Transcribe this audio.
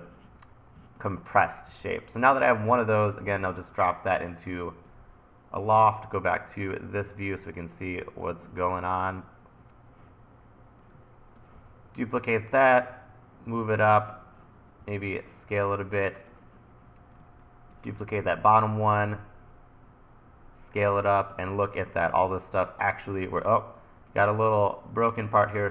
compressed shape. So now that I have one of those, again, I'll just drop that into a loft, go back to this view so we can see what's going on. Duplicate that, move it up, maybe scale it a bit. Duplicate that bottom one, scale it up, and look at that. All this stuff actually, got a little broken part here.